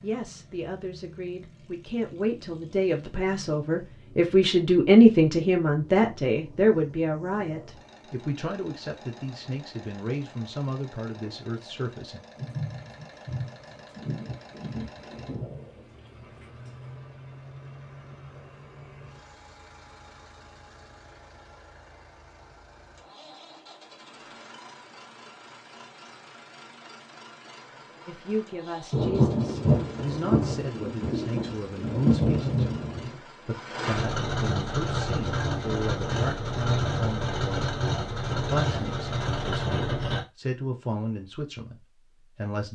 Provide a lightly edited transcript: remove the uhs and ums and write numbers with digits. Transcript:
Yes, the others agreed. We can't wait till the day of the Passover. If we should do anything to him on that day, there would be a riot. If we try to accept that these snakes have been raised from some other part of this earth's surface. If you give us Jesus. It is not said whether the snakes were of an own species or not, but that when we first seen them, they were of a dark brown form. Black snakes, said to have fallen in Switzerland, and less